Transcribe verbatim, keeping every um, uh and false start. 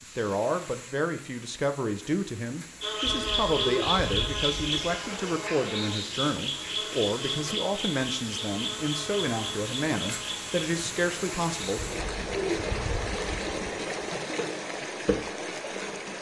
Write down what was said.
There are but very few discoveries due to him. This is probably either because he neglected to record them in his journal, or because he often mentions them in so inaccurate a manner that it is scarcely possible